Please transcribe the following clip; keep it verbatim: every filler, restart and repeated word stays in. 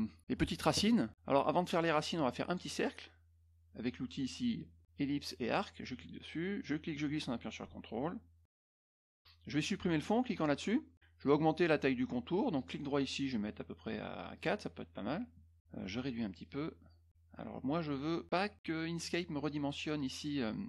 les petites racines. Alors avant de faire les racines, on va faire un petit cercle, avec l'outil ici, ellipse et arc, je clique dessus, je clique, je glisse en appuyant sur contrôle. Je vais supprimer le fond en cliquant là-dessus. Je vais augmenter la taille du contour, donc clic droit ici, je vais mettre à peu près à quatre, ça peut être pas mal. Euh, je réduis un petit peu. Alors moi je veux pas que Inkscape me redimensionne ici euh,